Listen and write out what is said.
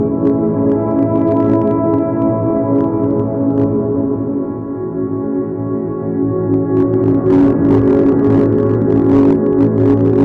(no speech)